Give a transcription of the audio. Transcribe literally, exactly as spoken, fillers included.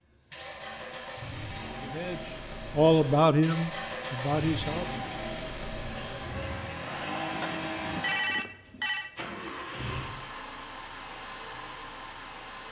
All about him, about his house.